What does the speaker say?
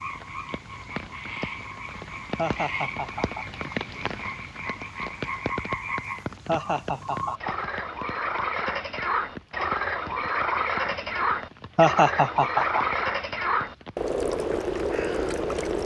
(no speech)